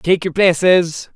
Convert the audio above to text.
Take your places.